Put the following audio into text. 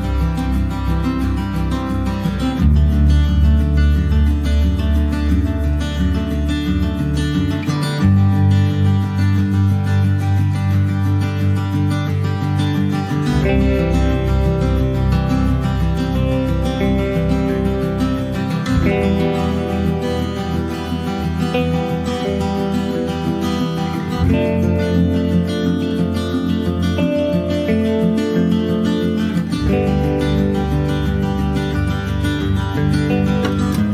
(no speech)